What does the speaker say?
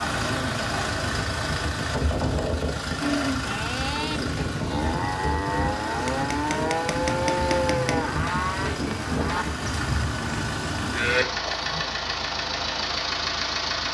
(no speech)